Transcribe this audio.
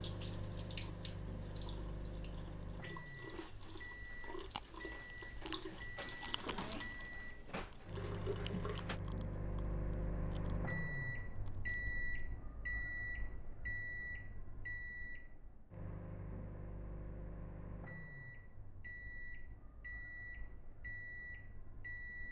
(no speech)